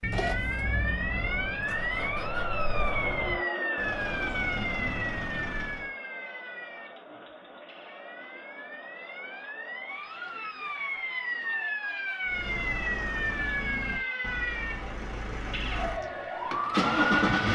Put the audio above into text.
(no speech)